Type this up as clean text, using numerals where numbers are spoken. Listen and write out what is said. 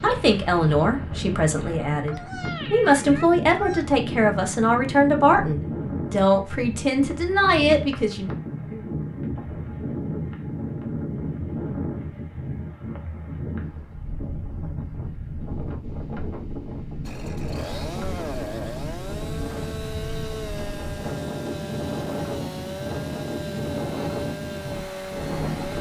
I think, Eleanor, she presently added, we must employ Edward to take care of us in our return to Barton. Don't pretend to deny it, because you...